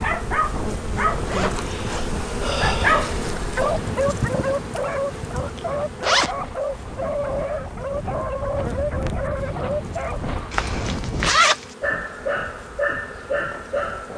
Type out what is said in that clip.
(no speech)